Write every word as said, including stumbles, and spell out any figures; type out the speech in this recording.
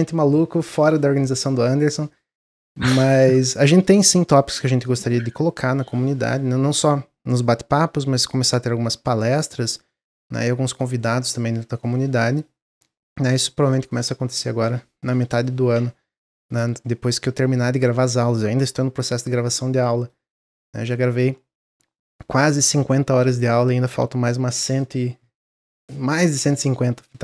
muito maluco, fora da organização do Anderson. Mas a gente tem sim tópicos que a gente gostaria de colocar na comunidade, né? Não só nos bate-papos, mas começar a ter algumas palestras, né? E alguns convidados também dentro da comunidade. Né? Isso provavelmente começa a acontecer agora na metade do ano, né? Depois que eu terminar de gravar as aulas. Eu ainda estou no processo de gravação de aula. Eu já gravei quase cinquenta horas de aula e ainda faltam mais umas cem, mais de cento e cinquenta.